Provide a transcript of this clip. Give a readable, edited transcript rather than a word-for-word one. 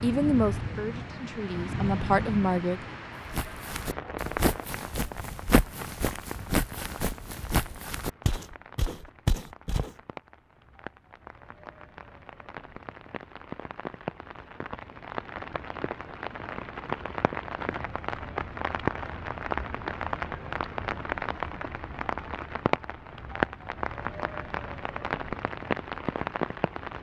Even the most urgent entreaties on the part of Margaret